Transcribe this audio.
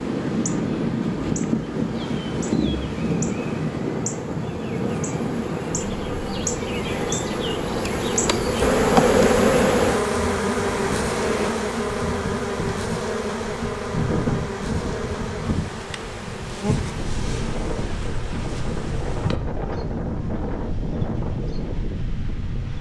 (no speech)